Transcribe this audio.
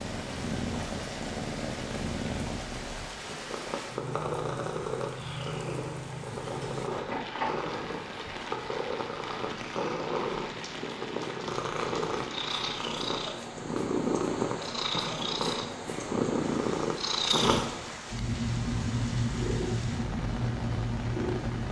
(no speech)